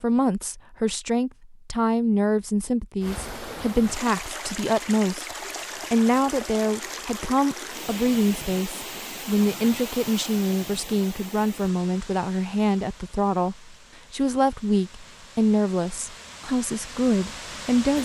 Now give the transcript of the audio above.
For months, her strength, time, nerves, and sympathies had been taxed to the utmost, and now that there had come a breathing space, when the intricate machinery of her scheme could run for a moment without her hand at the throttle, she was left weak and nerveless. "House is good, and does